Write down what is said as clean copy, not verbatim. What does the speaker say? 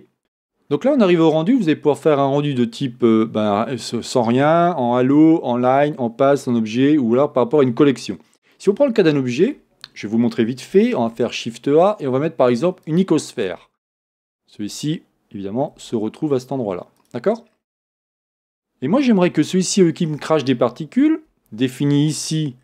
Donc là, on arrive au rendu. Vous allez pouvoir faire un rendu de type sans rien, en halo, en line, en pass, en objet, ou alors par rapport à une collection. Si on prend le cas d'un objet, je vais vous montrer vite fait. On va faire Shift A et on va mettre par exemple une icosphère. Celui-ci, évidemment, se retrouve à cet endroit-là. D'accord? Et moi, j'aimerais que celui-ci, qui me crache des particules, défini ici